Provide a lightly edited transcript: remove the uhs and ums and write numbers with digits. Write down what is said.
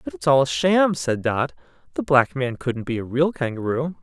"But it's all a sham," said Dot. "The black man couldn't be a real kangaroo."